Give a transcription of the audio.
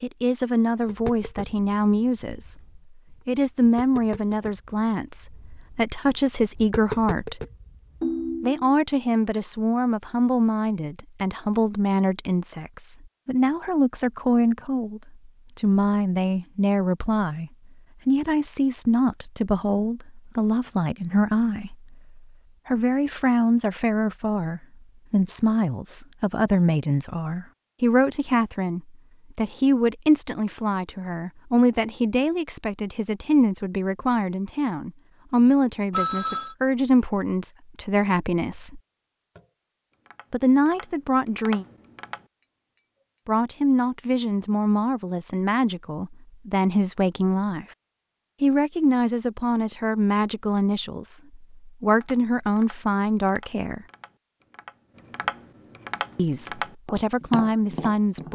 It is of another voice that he now muses. It is the memory of another's glance that touches his eager heart. They are to him but a swarm of humble-minded and humble-mannered insects. But now her looks are coy and cold, to mine they ne'er reply, and yet I cease not to behold the love-light in her eye. Her very frowns are fairer far than smiles of other maidens are. He wrote to Catherine that he would instantly fly to her, only that he daily expected his attendance would be required in town, on military business of urgent importance to their happiness. But the night that brought dreams brought him not visions more marvelous and magical than his waking life. He recognizes upon it her magical initials, worked in her own fine dark hair. Whatever clime the sun's